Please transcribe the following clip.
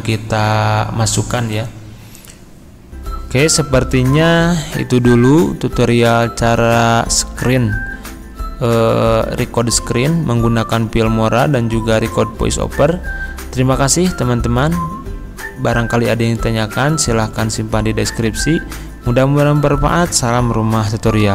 kita masukkan ya. Oke, sepertinya itu dulu tutorial cara record screen menggunakan Filmora dan juga record voice over. Terima kasih teman-teman. Barangkali ada yang ditanyakan, silahkan simpan di deskripsi. Mudah-mudahan bermanfaat. Salam rumah tutorial.